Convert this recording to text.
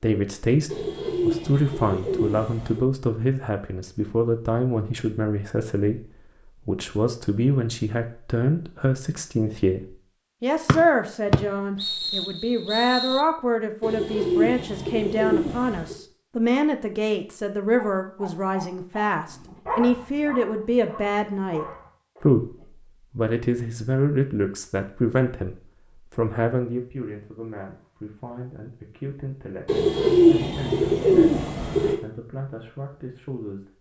David's taste was too refined to allow him to boast of his happiness before the time when he should marry Cecily, which was to be when she had turned her 16th year. "Yes, sir," said John. "It would be rather awkward if one of these branches came down upon us." The man at the gate said the river was rising fast, and he feared it would be a bad night. True, but it is his very good looks that prevent him from having the appearance of a man of refined and acute intellect. And the planter shrugged his shoulders